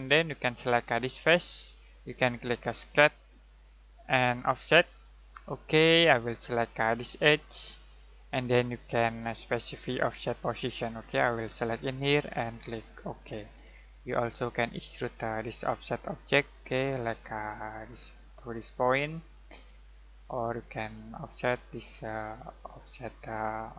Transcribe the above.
And then you can select this face. You can click cascade and offset. Okay, I will select this edge, and then you can specify offset position. Okay, I will select in here and click OK. You also can extrude this offset object, okay, like this to this point, or you can offset this offset